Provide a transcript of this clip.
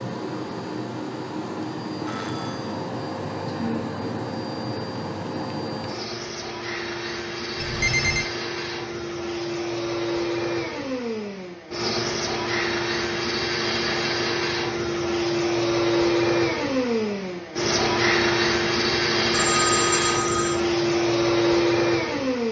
(no speech)